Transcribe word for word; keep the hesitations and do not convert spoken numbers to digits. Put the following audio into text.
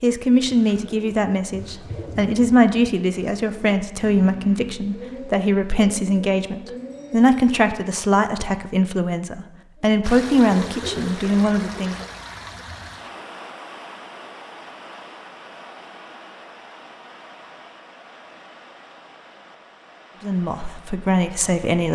He has commissioned me to give you that message, and it is my duty, Lizzie, as your friend, to tell you my conviction that he repents his engagement. Then I contracted a slight attack of influenza, and in poking around the kitchen, doing one of the things... and moth for Granny to save any